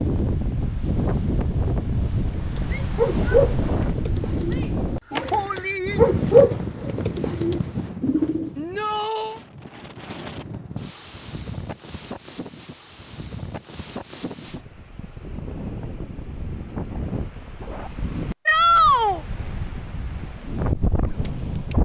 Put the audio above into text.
Holy! No! No!